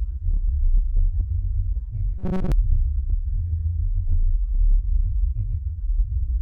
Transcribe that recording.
(no speech)